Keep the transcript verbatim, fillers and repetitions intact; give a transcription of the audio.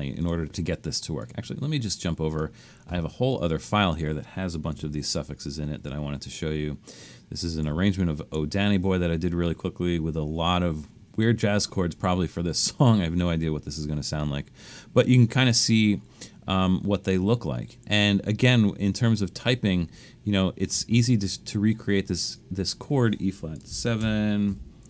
in order to get this to work. Actually, let me just jump over. I have a whole other file here that has a bunch of these suffixes in it that I wanted to show you. This is an arrangement of Oh Danny Boy that I did really quickly with a lot of weird jazz chords probably for this song. I have no idea what this is going to sound like. But you can kind of see um, what they look like. And again, in terms of typing, you know, it's easy to, to recreate this, this chord, E flat seven,